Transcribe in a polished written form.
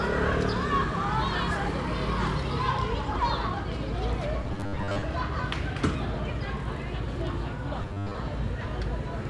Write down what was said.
(no speech)